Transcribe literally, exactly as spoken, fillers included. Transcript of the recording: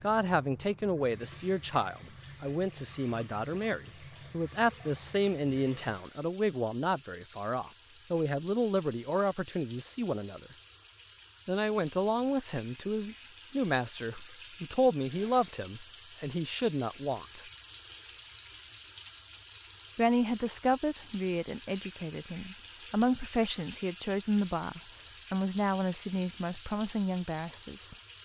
God having taken away this dear child, I went to see my daughter Mary, who was at this same Indian town at a wigwam not very far off, though we had little liberty or opportunity to see one another. Then I went along with him to his new master, who told me he loved him, and he should not want. Granny had discovered, reared and educated him. Among professions he had chosen the bar, and was now one of Sydney's most promising young barristers.